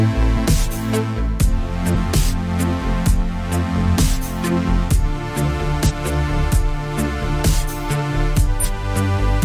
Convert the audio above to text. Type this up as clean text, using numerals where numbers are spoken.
(no speech)